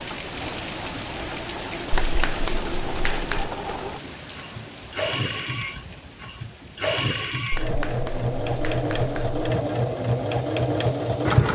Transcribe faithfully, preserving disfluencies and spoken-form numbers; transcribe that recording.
(no speech)